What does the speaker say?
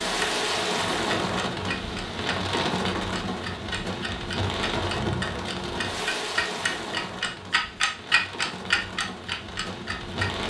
(no speech)